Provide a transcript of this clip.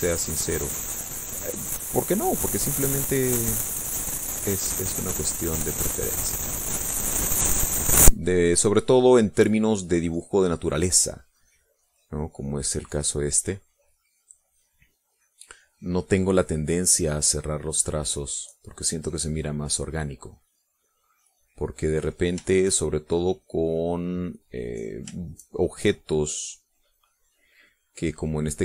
sea sincero. ¿Por qué no? Porque simplemente es una cuestión de preferencia. Sobre todo en términos de dibujo de naturaleza, ¿no? Como es el caso este. No tengo la tendencia a cerrar los trazos porque siento que se mira más orgánico. Porque de repente, sobre todo con objetos que, como en este